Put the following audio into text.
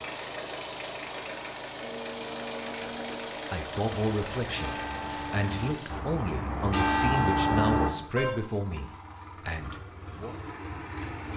I forbore reflection and looked only on the scene which now spread before me, and